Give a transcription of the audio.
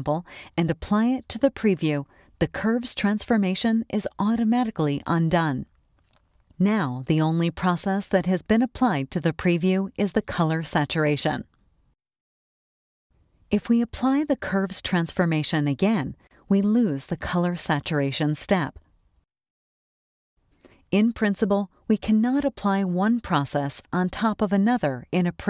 and apply it to the preview, the curve's transformation is automatically undone. Now, the only process that has been applied to the preview is the color saturation. If we apply the curve's transformation again, we lose the color saturation step. In principle, we cannot apply one process on top of another in a